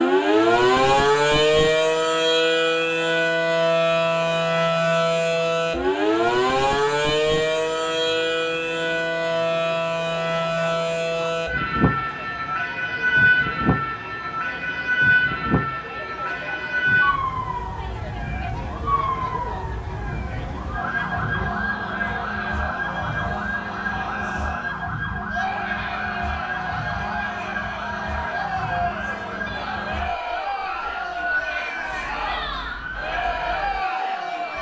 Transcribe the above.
(no speech)